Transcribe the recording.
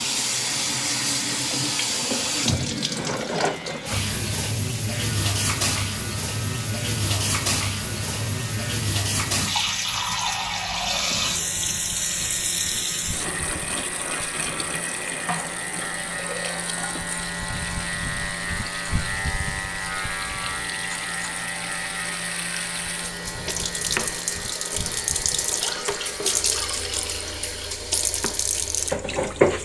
(no speech)